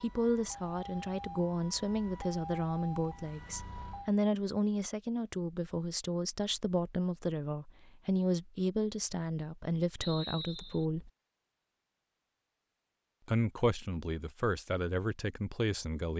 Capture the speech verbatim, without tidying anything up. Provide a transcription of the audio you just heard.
He pulled this hard and tried to go on swimming with his other arm and both legs, and then it was only a second or two before his toes touched the bottom of the river, and he was able to stand up and lift her out of the pool. Unquestionably the first that had ever taken place in Gallia.